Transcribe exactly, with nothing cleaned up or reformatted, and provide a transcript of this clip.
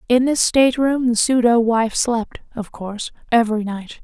In this stateroom, the pseudo-wife slept, of course, every night.